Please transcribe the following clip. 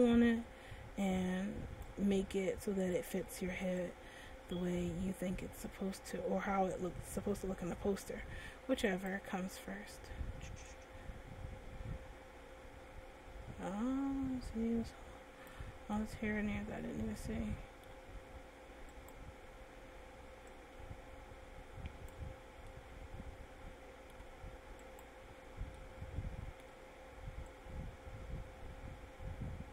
on it and make it so that it fits your head the way you think it's supposed to, or how it looks supposed to look in the poster, whichever comes first. See, all this hair in there that I didn't even see.